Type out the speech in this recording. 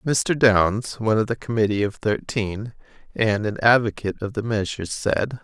Mr. Downs, one of the Committee of 13, and an advocate of the measures, said,